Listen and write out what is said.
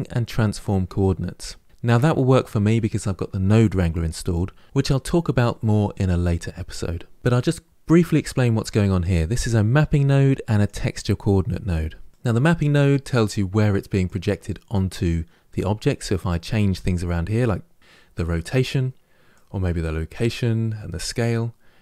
and transform coordinates. Now that will work for me because I've got the Node Wrangler installed, which I'll talk about more in a later episode. But I'll just briefly explain what's going on here. This is a mapping node and a texture coordinate node. Now the mapping node tells you where it's being projected onto the object. So if I change things around here, like the rotation, or maybe the location and the scale,